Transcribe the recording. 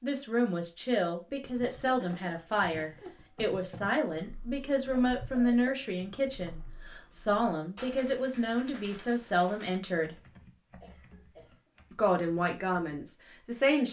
This room was chill because it seldom had a fire. It was silent because remote from the nursery and kitchen. Solemn because it was known to be so seldom entered. God in white garments, the same